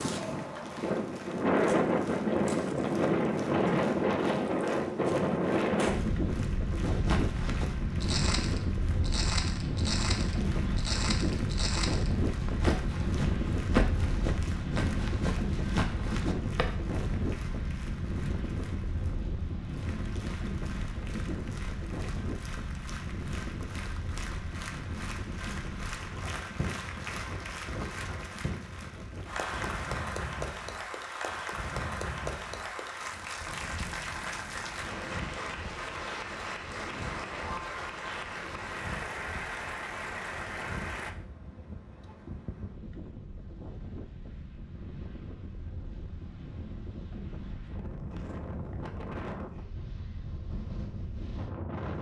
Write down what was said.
(no speech)